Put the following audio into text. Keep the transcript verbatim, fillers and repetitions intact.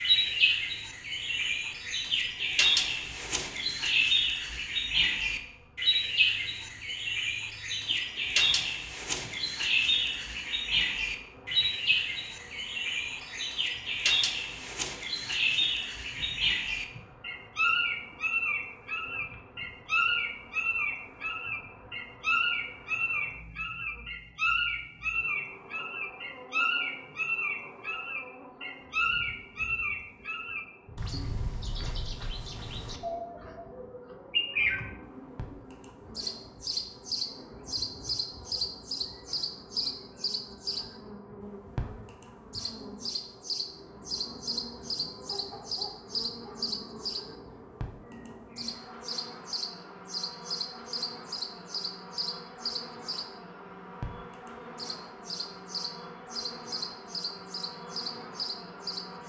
(no speech)